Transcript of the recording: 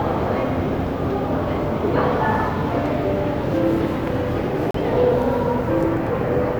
(no speech)